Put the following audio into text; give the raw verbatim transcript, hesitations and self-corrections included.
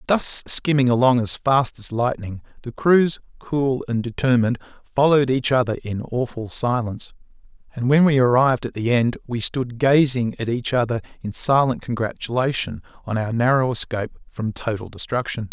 Thus, skimming along as fast as lightning, the crews, cool and determined, followed each other in awful silence. And when we arrived at the end, we stood gazing at each other in silent congratulation on our narrow escape from total destruction.